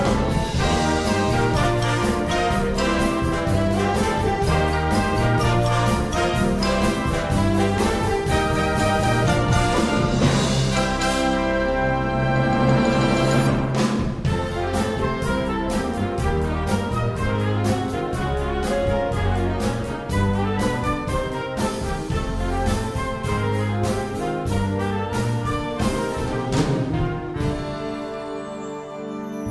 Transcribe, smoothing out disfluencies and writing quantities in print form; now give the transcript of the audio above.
(no speech)